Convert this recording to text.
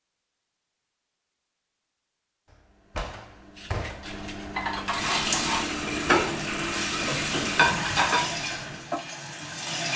(no speech)